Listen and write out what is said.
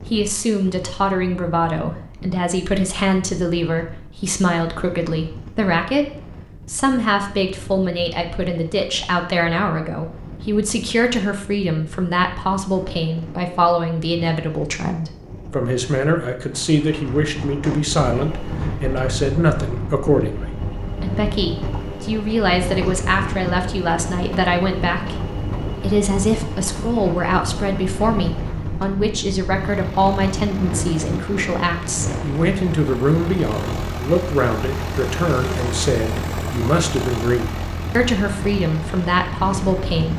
He assumed a tottering bravado, and as he put his hand to the lever, he smiled crookedly. The racket? Some half-baked fulminate I put in the ditch out there an hour ago. He would secure to her freedom from that possible pain by following the inevitable trend. From his manner, I could see that he wished me to be silent, and I said nothing accordingly. And Becky, do you realize that it was after I left you last night that I went back? It is as if a scroll were outspread before me, on which is a record of all my tendencies and crucial acts. You went into the room beyond, looked round it, returned, and said, "You must have been dreaming." To her freedom from that possible pain